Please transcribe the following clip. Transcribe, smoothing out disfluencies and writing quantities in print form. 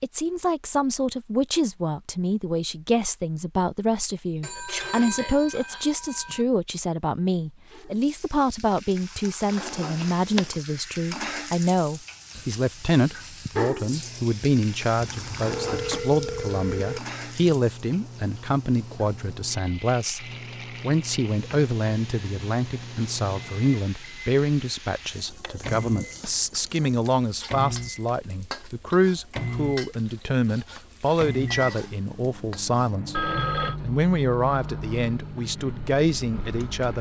It seems like some sort of witch's work to me, the way she guessed things about the rest of you. And I suppose it's just as true what she said about me. At least the part about being too sensitive and imaginative is true. I know. His lieutenant, Walton, who had been in charge of the boats that explored the Columbia, here left him and accompanied Quadra to San Blas, whence he went overland to the Atlantic and sailed for England, bearing dispatches to the government. Skimming along as fast as lightning, the crews, cool and determined, followed each other in awful silence. And when we arrived at the end, we stood gazing at each other